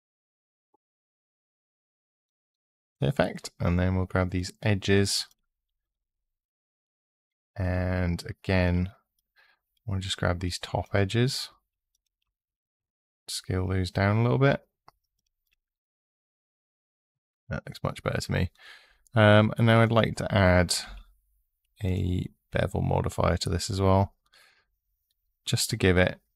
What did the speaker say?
Perfect. And then we'll grab these edges. And again, we'll just grab these top edges. Scale those down a little bit. That looks much better to me. And now I'd like to add a bevel modifier to this as well, just to give it